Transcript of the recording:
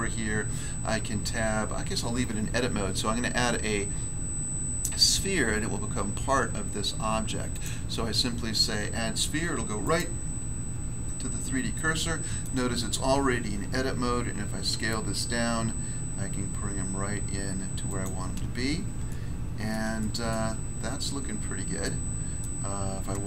Here I can tab, I guess I'll leave it in edit mode, so I'm going to add a sphere and it will become part of this object. So I simply say add sphere, it'll go right to the 3D cursor. Notice it's already in edit mode, and if I scale this down I can bring him right in to where I want him to be, and that's looking pretty good. If I